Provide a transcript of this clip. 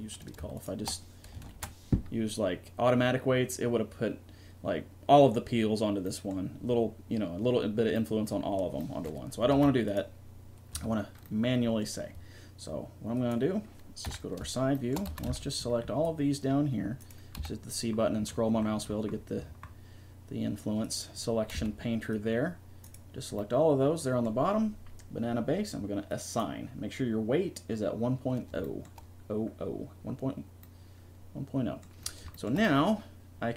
used to be called. If I just used like automatic weights, it would have put like all of the peels onto this one. A little bit of influence on all of them onto one. So I don't want to do that. I want to manually say. So what I'm going to do, let's just go to our side view. Let's just select all of these down here. Just hit the C button and scroll my mouse wheel to get the influence selection painter there. Just select all of those there on the bottom. Banana base, I'm going to assign. Make sure your weight is at 1.0. 1.0. So now I